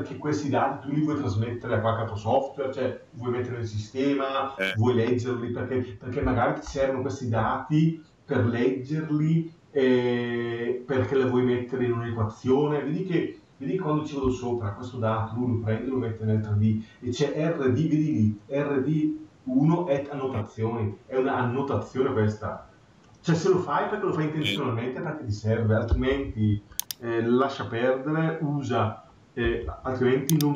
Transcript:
perché questi dati tu li vuoi trasmettere a qualche altro software, cioè vuoi mettere nel sistema, vuoi leggerli, perché magari ti servono questi dati per leggerli, perché le vuoi mettere in un'equazione. Vedi quando ci vado sopra, questo dato lui lo prende e lo mette nel 3D, e c'è RD, vedi lì, RD1 et annotazioni, è una annotazione questa. Cioè se lo fai perché lo fai intenzionalmente, perché ti serve, altrimenti lascia perdere, usa, altrimenti non